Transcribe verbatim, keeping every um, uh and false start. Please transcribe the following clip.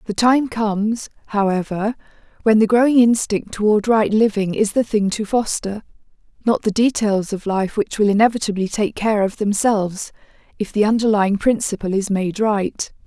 The time comes, however, when the growing instinct toward right living is the thing to foster, not the details of life which will inevitably take care of themselves if the underlying principle is made right.